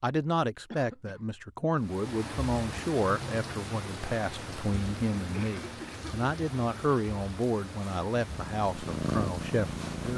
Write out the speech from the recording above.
I did not expect that Mr. Cornwood would come on shore after what had passed between him and me, and I did not hurry on board when I left the house of Colonel Shepard.